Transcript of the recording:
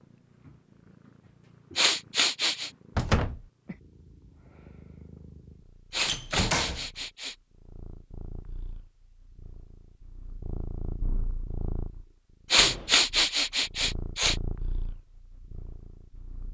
(no speech)